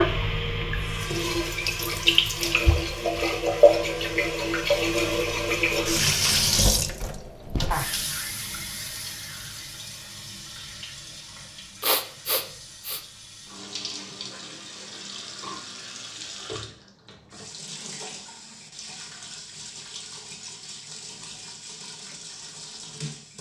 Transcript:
(no speech)